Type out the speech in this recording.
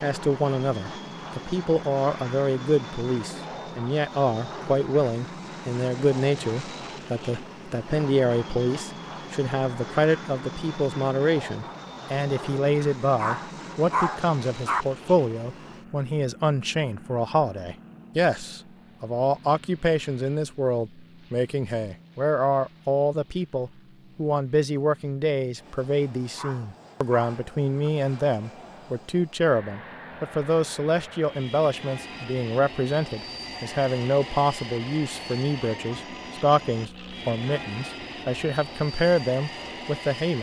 as to one another. The people are a very good police, and yet are quite willing, in their good nature, that the stipendiary police should have the credit of the people's moderation, and if he lays it by, what becomes of his portfolio when he is unchained for a holiday? Yes, of all occupations in this world, making hay. Where are all the people who on busy working days pervade these scenes? The ground between me and them were 2 cherubim, but for those celestial embellishments being represented as having no possible use for knee breeches, stockings, or mittens, I should have compared them with the haymen.